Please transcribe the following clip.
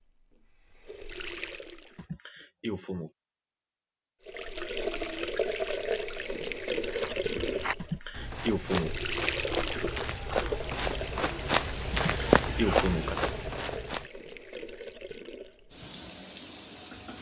Eu fumo. Eu fumo. Eu fumo, cara.